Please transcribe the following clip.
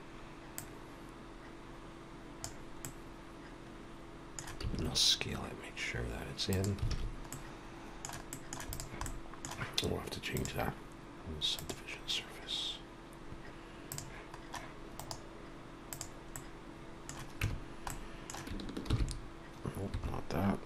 And I'll scale it, make sure that it's in. We'll have to change that on the subdivision surface. Nope, not that.